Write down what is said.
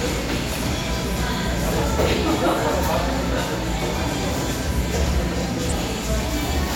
(no speech)